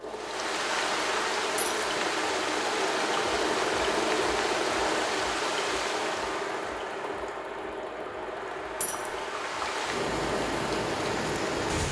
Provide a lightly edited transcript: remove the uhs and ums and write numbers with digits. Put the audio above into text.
(no speech)